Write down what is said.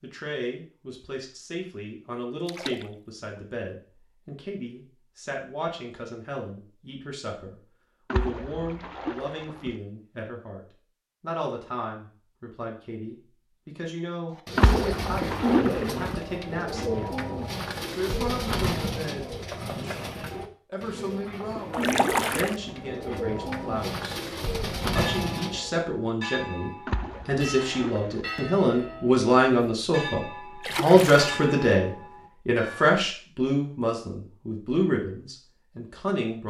The tray was placed safely on a little table beside the bed, and Katie sat watching Cousin Helen eat her supper with a warm, loving feeling at her heart. "Not all the time," replied Katie, "because you know, I get tired and have to take naps in the afternoon. There's one of the bed. Ever so many rounds." Then she began to arrange the flowers, touching each separate one gently, and as if she loved it. And Helen was lying on the sofa, all dressed for the day, in a fresh blue muslin with blue ribbons and cunning